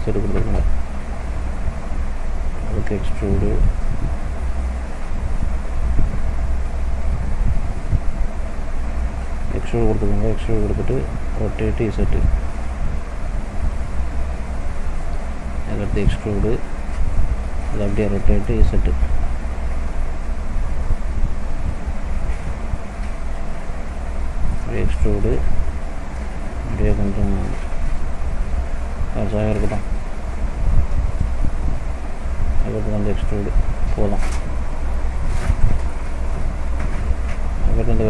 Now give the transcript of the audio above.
சரி கொடுத்துருக்கணும். அதுக்கு எக்ஸ்ட்ரூடு கொடுத்துக்கோங்க. எக்ஸ்ட்ரூட் கொடுத்துட்டு ரொட்டேட்டு இசட்டு அதுக்கடுத்து எக்ஸ்ட்ரூடு அது அப்படியே ரொட்டேட்டு இசட்டு எக்ஸ்ட்ரூடு அப்படியே கொஞ்சம் சாயம் இருக்கட்டும். அதுக்கப்புறம் வந்து எக்ஸ்ட்ரூடு போதும். அதுக்கப்புறம் இந்த